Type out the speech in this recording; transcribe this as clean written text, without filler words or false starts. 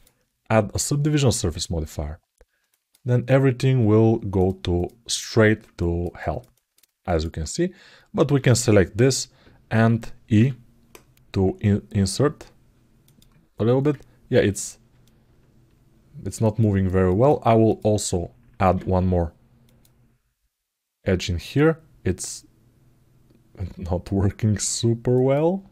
add a subdivision surface modifier. Then everything will go straight to hell, as you can see. But we can select this and E to insert a little bit. Yeah, it's not moving very well. I will also add one more edge in here. It's not working super well.